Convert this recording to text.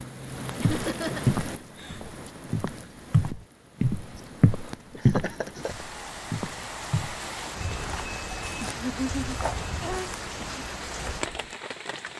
(no speech)